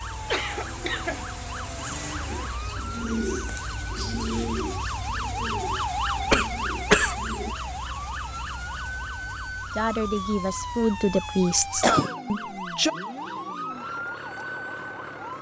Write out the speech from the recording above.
The other they give us food to the priests.